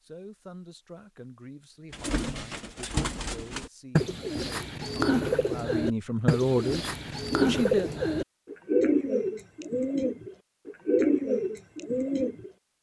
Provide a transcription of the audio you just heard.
So thunderstruck and grievously horrified from her orders, she did.